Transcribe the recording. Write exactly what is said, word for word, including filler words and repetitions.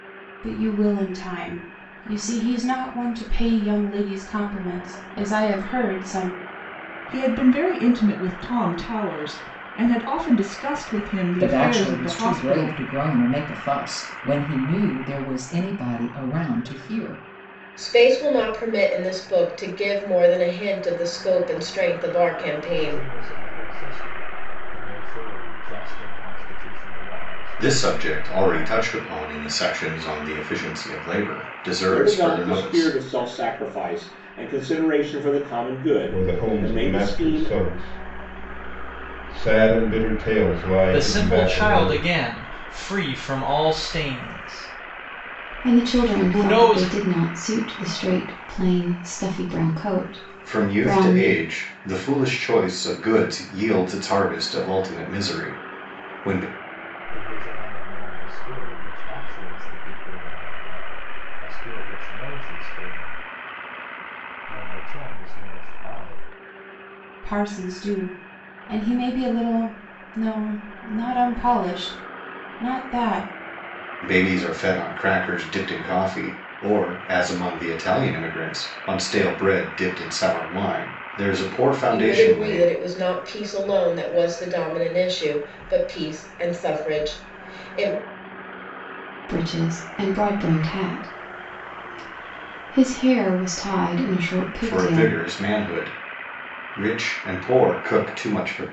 "But you will in time. You see, he's not one to pay young ladies compliments, as I have heard some." He had been very intimate with Tom Towers, and had often discussed with him the but affairs of the hospital. But actually it was too grave to groan or make a fuss when he knew there was anybody around to hear. Space will not permit in this book to give more than a hint of the scope and strength of our campaign. This subject, already touched upon in the sections on the efficiency of labor, deserves further notice. The spirit of self-sacrifice and consideration for the common good, or the homes of master's sons. Sad and bitter tales lie. The simple child again, free from all stains. And the children who thought they did not suit the straight, plain, stuffy brown coat. From youth brown. to age, the foolish choice of goods yields its harvest of ultimate misery. When Parsons do, and he may be a little, no, not unpolished, not that. Babies are fed on crackers dipped in coffee, or, as among the Italian immigrants, on stale bread dipped in sour wine. There is a poor foundation. We would agree that it was not peace alone that was the dominant issue, but peace and suffrage. It breeches and broad-brimmed hat. His hair was tied in a short pigtail. For a vigorous manhood. Rich and poor cook too much for